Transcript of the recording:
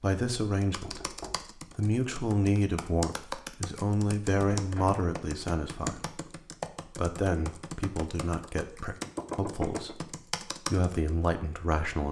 By this arrangement, the mutual need of warmth is only very moderately satisfied, but then people do not get pricked hopefuls. You have the enlightened rational